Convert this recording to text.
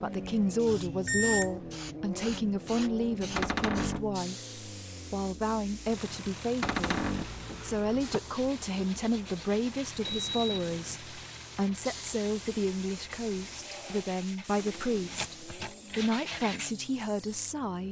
But the king's order was law, and taking a fond leave of his promised wife, while vowing ever to be faithful, Sir Eliduc called to him 10 of the bravest of his followers, and set sail for the English coast, with them by the priest. The knight fancied he heard a sigh,